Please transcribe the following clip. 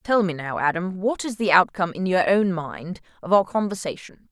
Tell me now, Adam, what is the outcome in your own mind of our conversation?